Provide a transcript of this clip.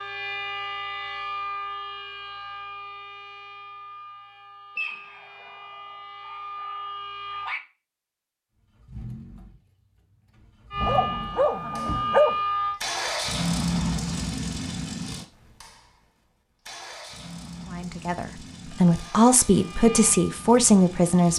Together, and with all speed put to sea, forcing the prisoners